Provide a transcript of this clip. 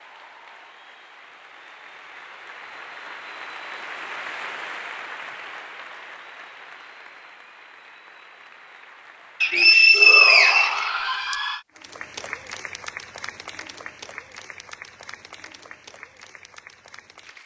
(no speech)